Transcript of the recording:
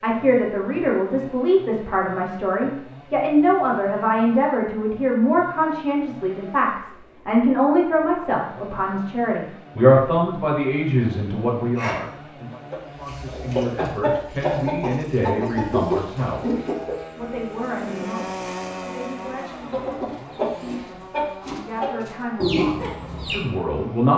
I fear that the reader will disbelieve this part of my story, yet in no other have I endeavored to adhere more conscientiously to facts, and can only throw myself upon his charity. We are thumbed by the ages into what we are, and by what process in your effort can we in a day rethumb ourselves. What they were, I don't know. Maybe gradually, and after a time will be. The world will not